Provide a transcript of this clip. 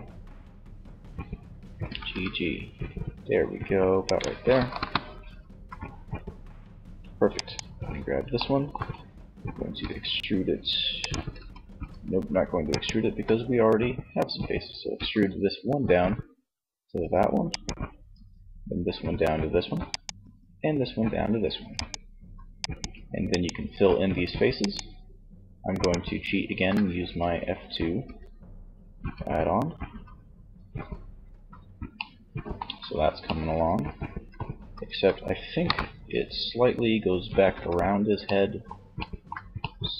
GG. There we go, about right there. Perfect. Let me grab this one. I'm going to extrude it. Nope, not going to extrude it because we already have some faces. So extrude this one down to that one, then this one down to this one, and this one down to this one. And then you can fill in these faces. I'm going to cheat again and use my F2 add-on. So that's coming along. Except I think it slightly goes back around his head.